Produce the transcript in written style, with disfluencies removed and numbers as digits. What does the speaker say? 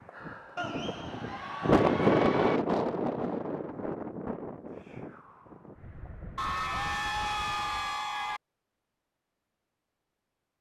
(no speech)